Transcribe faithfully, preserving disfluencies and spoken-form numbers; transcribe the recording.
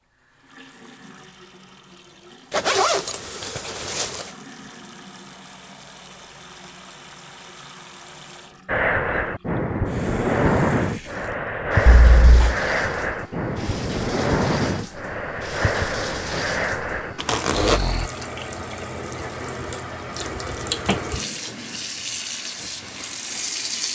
(no speech)